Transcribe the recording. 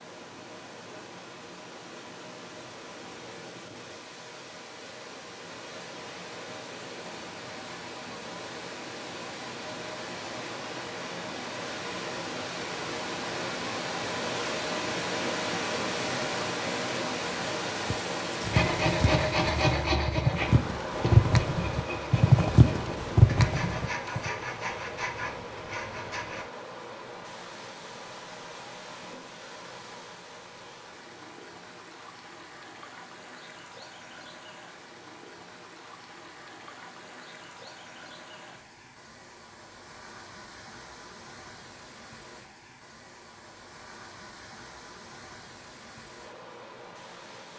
(no speech)